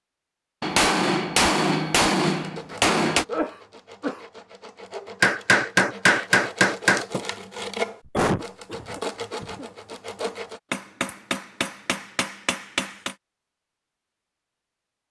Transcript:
(no speech)